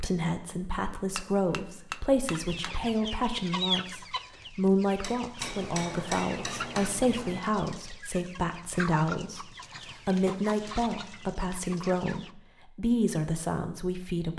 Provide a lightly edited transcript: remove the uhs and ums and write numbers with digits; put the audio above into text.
Mountain-heads and pathless groves, places which pale passion loves. Moonlight walks when all the fowls are safely housed, save bats and owls. A midnight bell, a passing groan, these are the sounds we feed upon.